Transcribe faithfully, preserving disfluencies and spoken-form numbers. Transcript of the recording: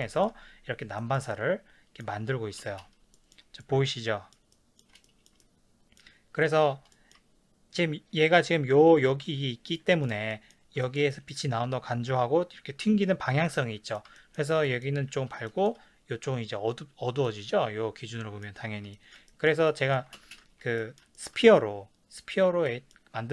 해서 이렇게 난반사를 이렇게 만들고 있어요. 보이시죠? 그래서 지금 얘가 지금 요 여기 있기 때문에 여기에서 빛이 나온다고 간주하고 이렇게 튕기는 방향성이 있죠. 그래서 여기는 좀 밝고 이쪽은 이제 어두, 어두워지죠. 요 기준으로 보면 당연히. 그래서 제가 그 스피어로 스피어로